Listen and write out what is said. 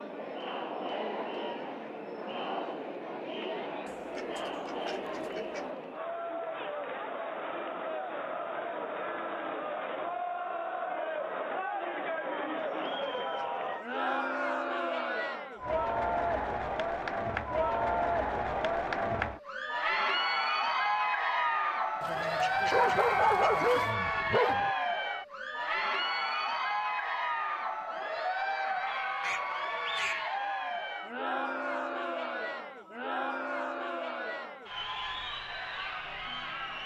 (no speech)